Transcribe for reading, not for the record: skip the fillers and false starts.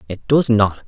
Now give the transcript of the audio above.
It does not.